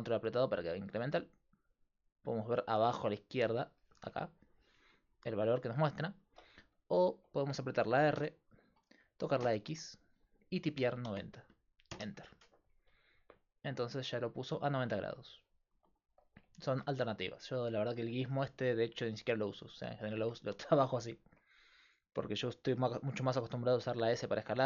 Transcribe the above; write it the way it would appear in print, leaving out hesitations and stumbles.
control apretado para que haga incremental. Podemos ver abajo a la izquierda, acá, el valor que nos muestra. O podemos apretar la R, tocar la X y tipear 90. Enter. Entonces ya lo puso a 90 grados. Son alternativas. Yo la verdad que el gizmo de hecho ni siquiera lo uso. O sea, en general lo trabajo así. Porque yo estoy mucho más acostumbrado a usar la S para escalar.